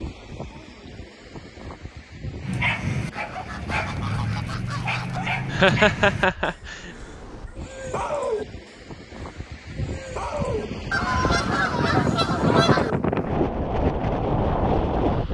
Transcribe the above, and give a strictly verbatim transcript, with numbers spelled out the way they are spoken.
(no speech)